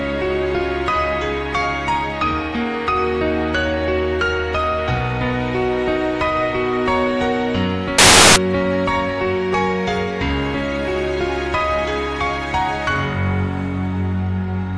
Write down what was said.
(no speech)